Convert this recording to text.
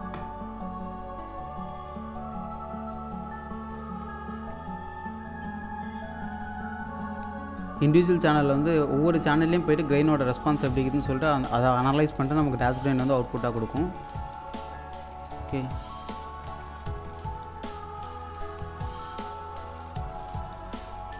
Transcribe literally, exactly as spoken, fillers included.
Individual சேனலில் வந்து ஒவ்வொரு சேனல்லையும் போய்ட்டு கிரெயினோட ரெஸ்பான்ஸ் எப்படி இருக்குதுன்னு சொல்லிட்டு அதை அனலைஸ் பண்ணிட்டு நமக்கு டேஷ் கிரெயின் வந்து அவுட்புட்டாக கொடுக்கும். ஓகே,